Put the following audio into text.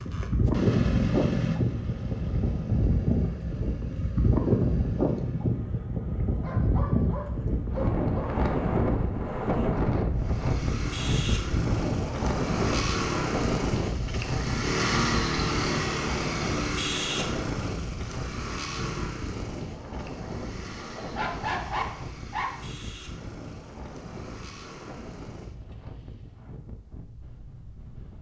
(no speech)